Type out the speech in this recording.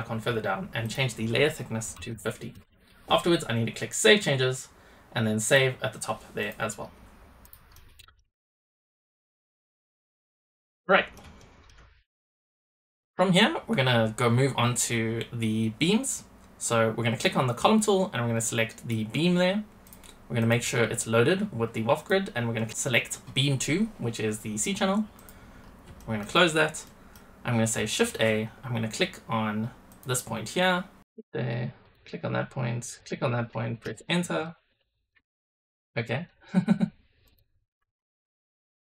icon further down and change the layer thickness to 50. Afterwards, I need to click Save Changes and then Save at the top there as well. Right. From here, we're going to go move on to the beams. So we're going to click on the column tool and we're going to select the beam there. We're going to make sure it's loaded with the WAF grid and we're going to select beam 2, which is the C channel. We're going to close that. I'm going to say Shift A. I'm going to click on this point here. There, click on that point, press Enter. Okay.